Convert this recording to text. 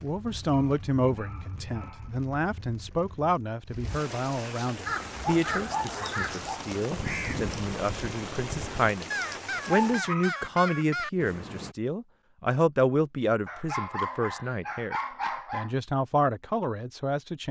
Wolverstone looked him over in contempt, then laughed and spoke loud enough to be heard by all around him. Beatrice, this is Mr. Steele, gentleman usher to the Prince's Highness. When does your new comedy appear, Mr. Steele? I hope thou wilt be out of prison for the first night here. And just how far to color it so as to change